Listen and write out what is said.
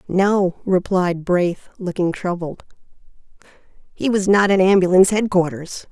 "No," replied Braith, looking troubled. "He was not at ambulance headquarters.